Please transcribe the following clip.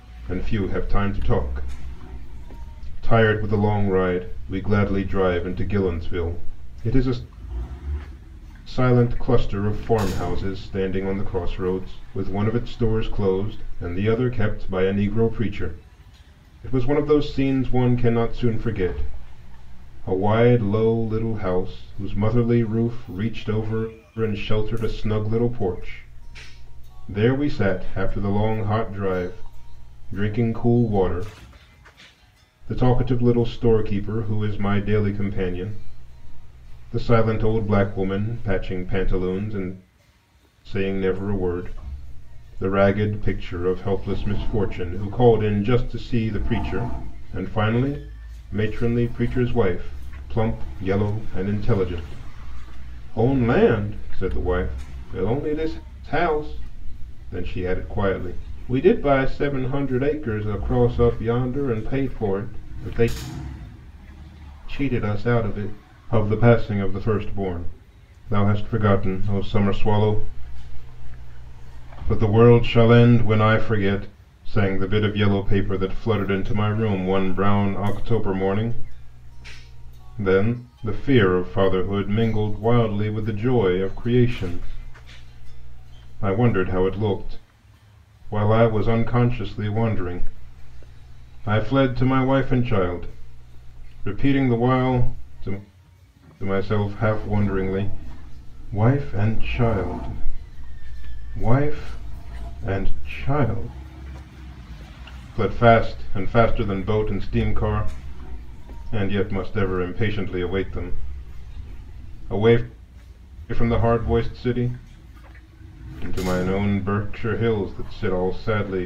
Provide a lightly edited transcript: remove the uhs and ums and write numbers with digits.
and few have time to talk. Tired with a long ride, we gladly drive into Gillonsville. It is a silent cluster of farmhouses standing on the crossroads, with one of its stores closed and the other kept by a Negro preacher. It was one of those scenes one cannot soon forget. A wide, low little house whose motherly roof reached over and sheltered a snug little porch. There we sat after the long hot drive, drinking cool water. The talkative little storekeeper who is my daily companion, the silent old black woman patching pantaloons and saying never a word, the ragged picture of helpless misfortune who called in just to see the preacher, and finally, matronly preacher's wife, plump, yellow, and intelligent. "Own land," said the wife. "Well, only this house." Then she added quietly, "We did buy 700 acres across up yonder and paid for it, but they cheated us out of it." Of the passing of the firstborn thou hast forgotten, O summer swallow. "But the world shall end when I forget," sang the bit of yellow paper that fluttered into my room one brown October morning. Then the fear of fatherhood mingled wildly with the joy of creation. I wondered how it looked, while I was unconsciously wondering. I fled to my wife and child, repeating the while to myself half wonderingly, "Wife and child, wife and child." Fled fast and faster than boat and steam car, and yet must ever impatiently await them. Away from the hard-voiced city, into mine own Berkshire hills that sit all sadly